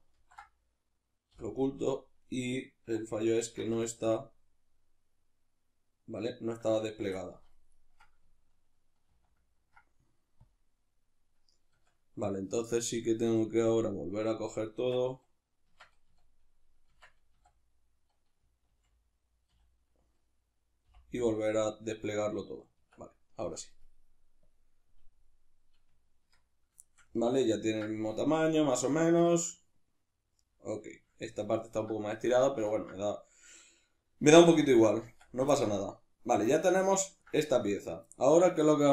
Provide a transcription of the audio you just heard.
lo oculto y el fallo es que no está, ¿vale? No estaba desplegada. Vale, entonces sí que tengo que ahora volver a coger todo. Y volver a desplegarlo todo. Vale, ahora sí. Vale, ya tiene el mismo tamaño, más o menos. Ok, esta parte está un poco más estirada, pero bueno, me da un poquito igual. No pasa nada. Vale, ya tenemos esta pieza. Ahora, ¿qué es lo que